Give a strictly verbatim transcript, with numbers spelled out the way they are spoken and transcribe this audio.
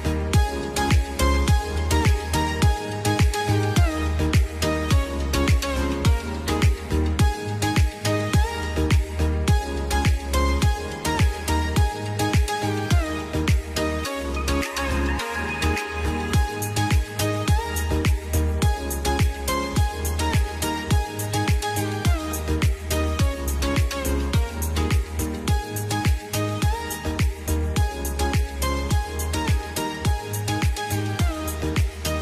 (no speech)